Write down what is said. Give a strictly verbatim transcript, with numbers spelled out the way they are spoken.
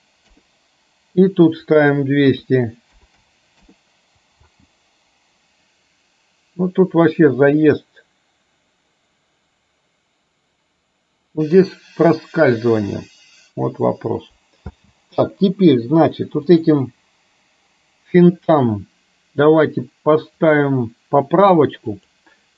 И тут ставим двести. Ну тут вообще заезд. Вот здесь проскальзывание. Вот вопрос. Так, теперь, значит, вот этим финтам давайте поставим поправочку.